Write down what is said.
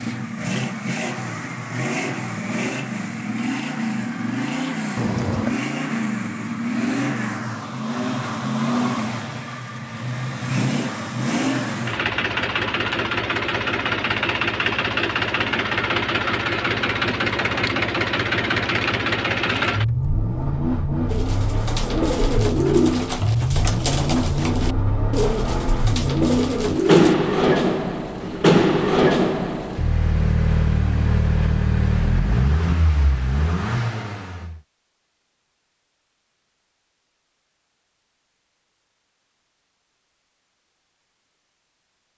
(no speech)